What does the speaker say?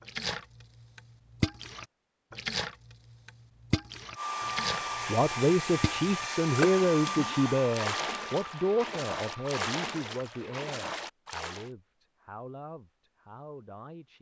What race of chiefs and heroes did she bear? What daughter of her beauties was the heir? How lived, how loved, how died she?